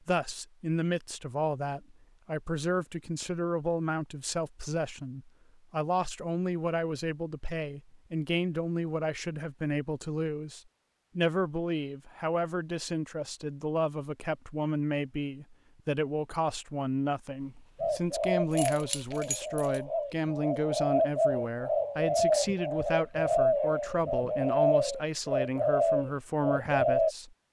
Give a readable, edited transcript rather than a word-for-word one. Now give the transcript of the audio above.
Thus, in the midst of all that, I preserved a considerable amount of self-possession. I lost only what I was able to pay, and gained only what I should have been able to lose. Never believe, however disinterested the love of a kept woman may be, that it will cost one nothing. Since gambling houses were destroyed, gambling goes on everywhere. I had succeeded without effort or trouble in almost isolating her from her former habits.